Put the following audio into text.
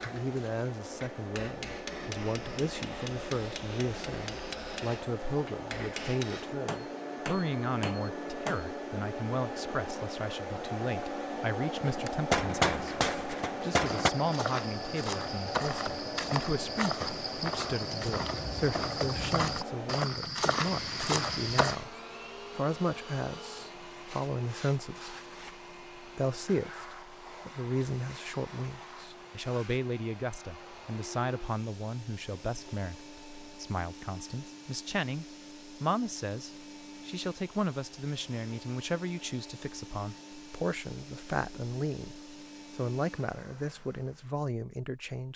even as the second ray is wont to issue from the first and reascend, like to a pilgrim who would fain return. Hurrying on in more terror than I can well express lest I should be too late, I reached Mr Templeton's house. This was a small mahogany table of being hoisted into a spring-cart which stood at the door. Certes, their shafts of wonder did not take thee now, forasmuch as, following the senses, thou seest that the reason has short wings. I shall obey Lady Augusta, and decide upon the one who shall best merit it, smiled Constance. Miss Channing, mamma says she shall take one of us to the missionary meeting, whichever you choose to fix upon. Portion the fat and lean. So in like manner this would in its volume interchange